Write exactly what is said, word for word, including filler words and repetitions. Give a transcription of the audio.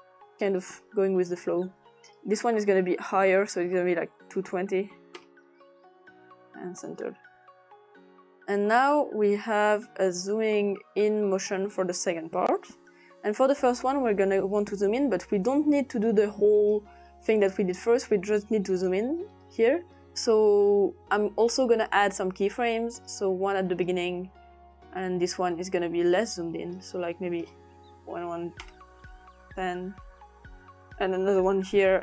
kind of going with the flow. This one is going to be higher, so it's going to be like two twenty and centered. And now we have a zooming in motion for the second part. And for the first one, we're going to want to zoom in, but we don't need to do the whole thing that we did first, we just need to zoom in here. So I'm also going to add some keyframes, so one at the beginning, and this one is going to be less zoomed in, so like maybe one one ten, and another one here